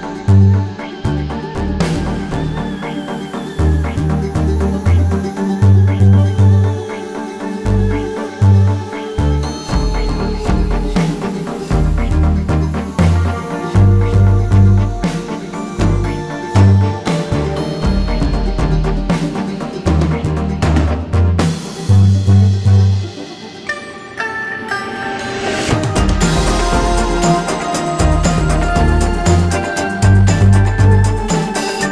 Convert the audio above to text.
(no speech)